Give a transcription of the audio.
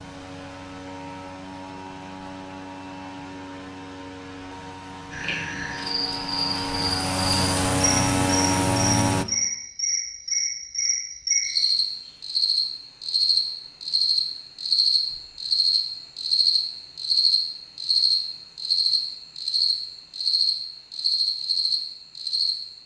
(no speech)